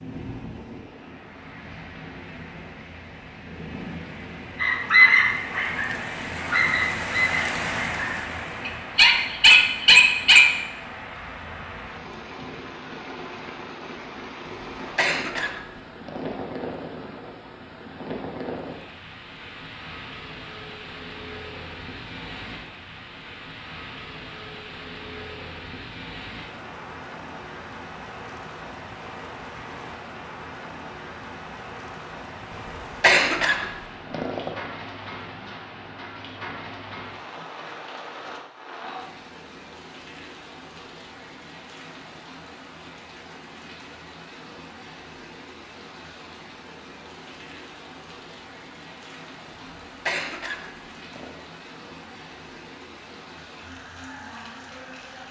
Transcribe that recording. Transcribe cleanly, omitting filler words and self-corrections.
(no speech)